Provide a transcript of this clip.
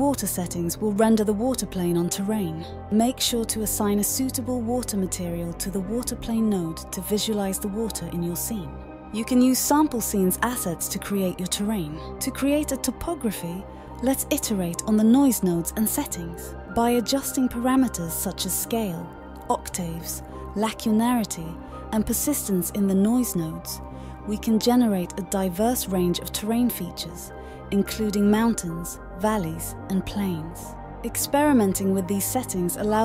Water settings will render the water plane on terrain. Make sure to assign a suitable water material to the water plane node to visualize the water in your scene. You can use sample scenes assets to create your terrain. To create a topography, let's iterate on the noise nodes and settings. By adjusting parameters such as scale, octaves, lacunarity, and persistence in the noise nodes, we can generate a diverse range of terrain features, including mountains, valleys, and plains. Experimenting with these settings allows